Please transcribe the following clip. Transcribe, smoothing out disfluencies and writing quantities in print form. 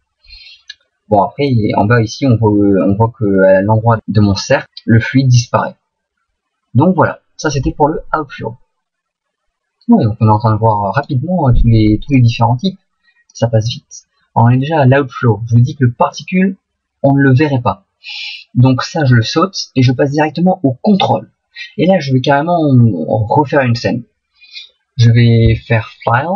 Bon après en bas ici on voit que à l'endroit de mon cercle le fluide disparaît. Donc voilà, ça c'était pour le outflow. Ouais, donc on est en train de voir rapidement tous les différents types, ça passe vite. Alors, on est déjà à l'outflow, je vous dis que le particule on ne le verrait pas. Donc ça je le saute et je passe directement au contrôle. Et là je vais carrément refaire une scène. Je vais faire File,